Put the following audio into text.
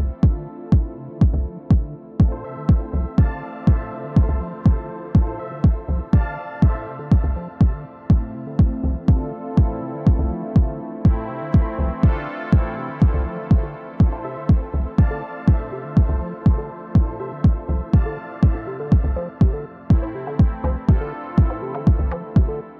(no speech)